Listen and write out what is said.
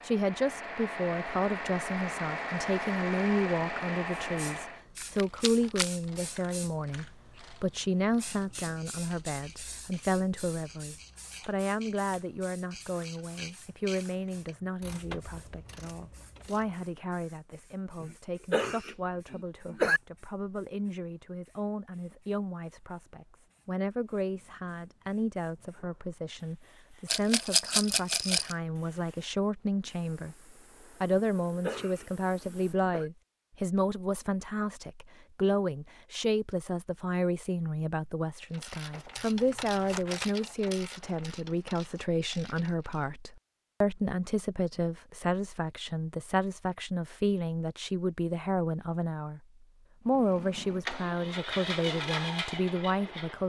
She had just before thought of dressing herself and taking a lonely walk under the trees, so coolly green this early morning, but she now sat down on her bed and fell into a reverie. But I am glad that you are not going away, if your remaining does not injure your prospects at all. Why had he carried out this impulse, taken such wild trouble to effect a probable injury to his own and his young wife's prospects? Whenever Grace had any doubts of her position, the sense of contracting time was like a shortening chamber. At other moments she was comparatively blithe. His motive was fantastic, glowing, shapeless as the fiery scenery about the western sky. From this hour there was no serious attempt at recalcitration on her part. Certain anticipative satisfaction, the satisfaction of feeling that she would be the heroine of an hour. Moreover, she was proud as a cultivated woman to be the wife of a